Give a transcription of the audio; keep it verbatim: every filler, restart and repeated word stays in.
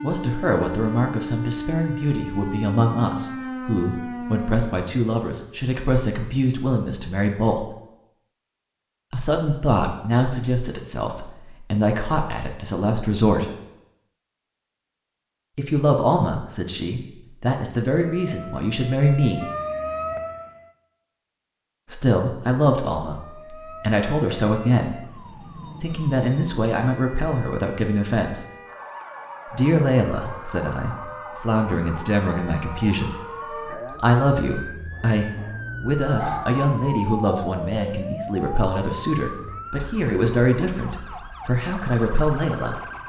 was to her what the remark of some despairing beauty would be among us, who, when pressed by two lovers, should express a confused willingness to marry both. A sudden thought now suggested itself, and I caught at it as a last resort. "If you love Alma," said she, "that is the very reason why you should marry me." Still, I loved Alma, and I told her so again, thinking that in this way I might repel her without giving offense. "Dear Layla," said I, floundering and stammering in my confusion, "I love you. I... With us, a young lady who loves one man can easily repel another suitor, but here it was very different, for how could I repel Layla?